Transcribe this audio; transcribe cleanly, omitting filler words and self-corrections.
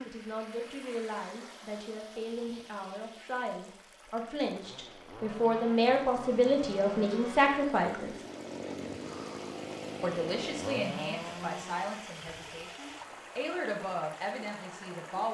It is not good to realize that you have failed in the hour of trial, or flinched before the mere possibility of making sacrifices. Or deliciously enhanced by silence and hesitation. Eilert above evidently sees a ball